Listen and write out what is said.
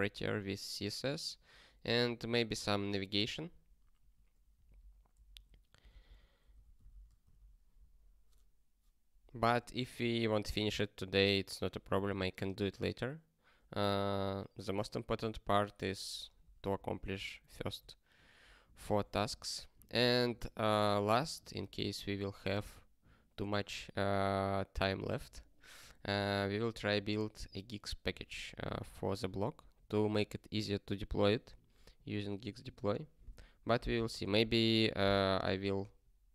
right here with CSS and maybe some navigation. But if we want to finish it today, it's not a problem, I can do it later. The most important part is to accomplish first 4 tasks. And last, in case we will have too much time left, we will try build a Gix package for the blog to make it easier to deploy it using Gix deploy. But we will see. Maybe I will